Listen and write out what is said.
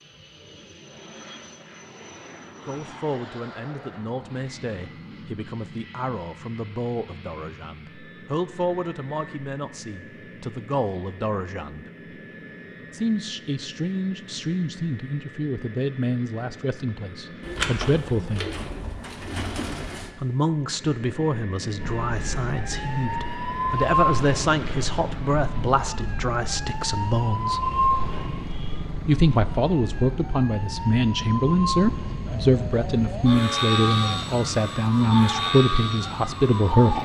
Goes forward to an end that naught may stay. He becometh the arrow from the bow of Dorozhand. Hurled forward at a mark he may not see, to the goal of Dorozhand. It seems a strange thing to interfere with a dead man's last resting place. A dreadful thing. And Mung stood before him as his dry sides heaved, and ever as they sank his hot breath blasted dry sticks and bones. You think my father was worked upon by this man Chamberlain, sir? Observed Breton a few minutes later when they had all sat down round Mr. Quarterpage's hospitable hearth.